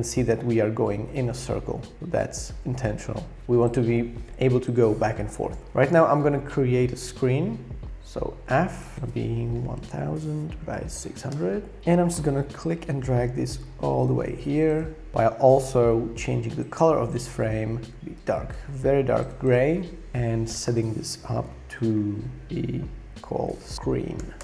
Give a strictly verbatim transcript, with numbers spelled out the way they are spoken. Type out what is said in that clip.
see that we are going in a circle. That's intentional. We want to be able to go back and forth. Right now I'm going to create a screen. So F being one thousand by six hundred. And I'm just going to click and drag this all the way here, while also changing the color of this frame to be dark, very dark gray, and setting this up to be called screen.